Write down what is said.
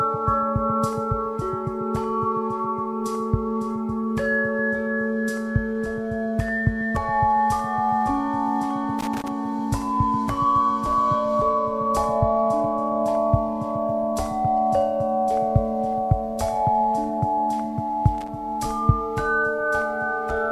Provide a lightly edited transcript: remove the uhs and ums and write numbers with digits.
(no speech)